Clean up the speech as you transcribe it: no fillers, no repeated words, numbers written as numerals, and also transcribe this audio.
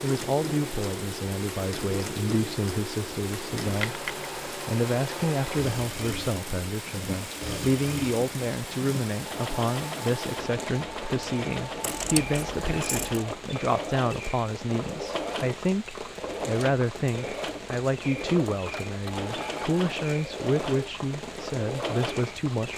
It was all due politeness in Andivi's way of inducing his sister to sit down, and of asking after the health of herself and her children. Leaving the old mare to ruminate upon this eccentric proceeding, he advanced a pace or two, and dropped down upon his knees. I rather think, I like you too well to marry you. The cool assurance with which he said this was too much